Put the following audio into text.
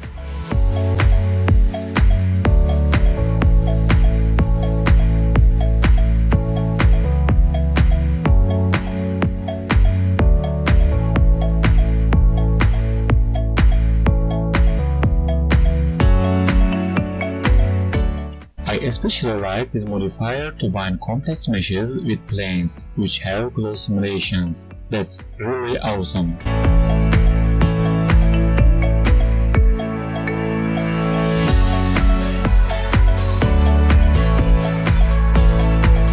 I especially like this modifier to bind complex meshes with planes which have close simulations. That's really awesome.